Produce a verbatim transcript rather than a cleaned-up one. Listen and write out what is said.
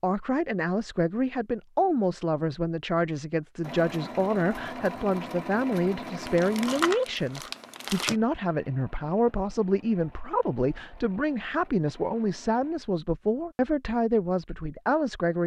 Arkwright and Alice Gregory had been almost lovers when the charges against the judge's honor had plunged the family into despair and humiliation. Did she not have it in her power, possibly even probably, to bring happiness where only sadness was before? Whatever tie there was between Alice Gregory